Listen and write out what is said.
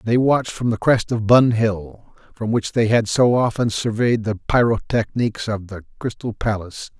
They watched from the crest of Bun Hill, from which they had so often surveyed the pyrotechnics of the Crystal Palace,